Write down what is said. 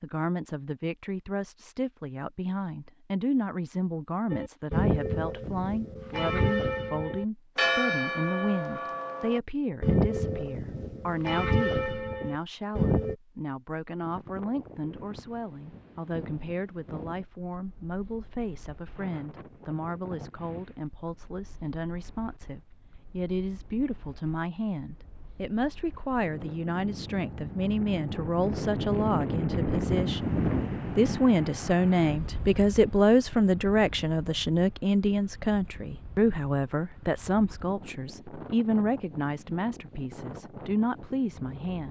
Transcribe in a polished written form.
The garments of the Victory thrust stiffly out behind, and do not resemble garments that I have felt flying, fluttering, folding, spreading in the wind. They appear and disappear, are now deep, now shallow, now broken off or lengthened or swelling. Although compared with the life-warm, mobile face of a friend, the marble is cold and pulseless and unresponsive, yet it is beautiful to my hand. It must require the united strength of many men to roll such a log into position. This wind is so named because it blows from the direction of the Chinook Indians' country. True, however, that some sculptures, even recognized masterpieces, do not please my hand.